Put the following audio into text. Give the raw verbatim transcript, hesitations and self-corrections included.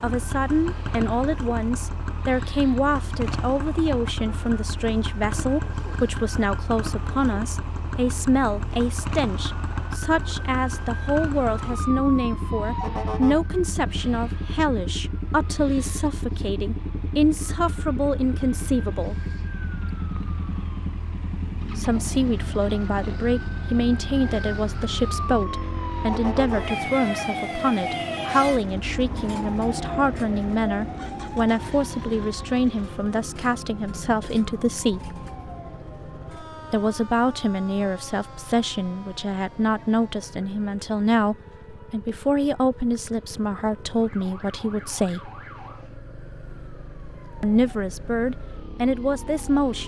Of a sudden, and all at once, there came wafted over the ocean from the strange vessel, which was now close upon us, a smell, a stench, such as the whole world has no name for, no conception of, hellish, utterly suffocating, insufferable, inconceivable. Some seaweed floating by the brig, he maintained that it was the ship's boat, and endeavored to throw himself upon it, howling and shrieking in a most heart-rending manner, when I forcibly restrained him from thus casting himself into the sea. There was about him an air of self-possession which I had not noticed in him until now, and before he opened his lips my heart told me what he would say. An omnivorous bird, and it was this motion